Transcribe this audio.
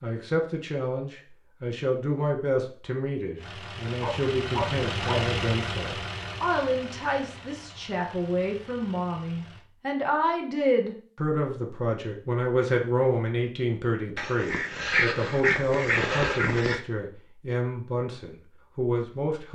I accept the challenge. I shall do my best to meet it, and I shall be content when I have done so. I'll entice this chap away from Mommy. And I did. Heard of the project when I was at Rome in 1833 at the hotel of the Prussia minister M. Bunsen, who was most